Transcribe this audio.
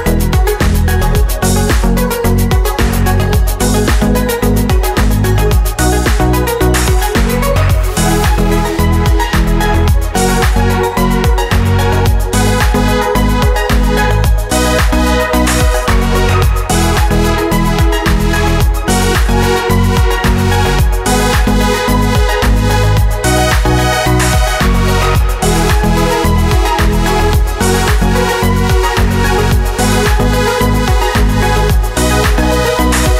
(no speech)